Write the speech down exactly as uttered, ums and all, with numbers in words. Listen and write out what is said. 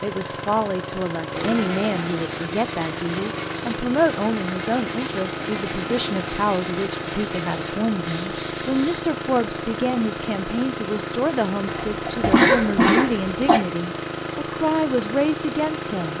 It was folly to elect any man who would forget that duty, and promote only his own interests through the position of power to which the people had appointed him. When Mister Forbes began his campaign to restore the homesteads to their former beauty and dignity, a cry was raised against him.